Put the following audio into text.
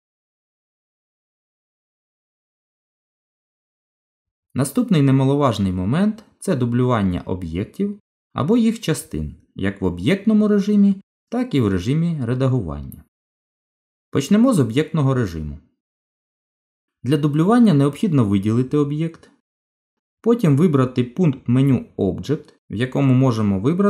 Наступний немаловажний момент – це дублювання об'єктів або їх частин, як в об'єктному режимі, так і в режимі редагування. Почнемо з об'єктного режиму. Для дублювання необхідно виділити об'єкт, потім вибрати пункт меню Object, в якому можемо вибрати